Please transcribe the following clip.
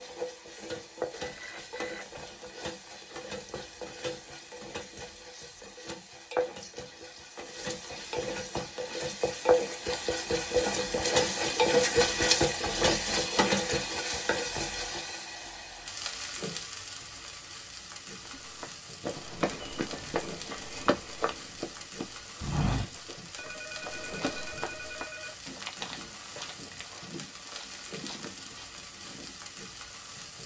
(no speech)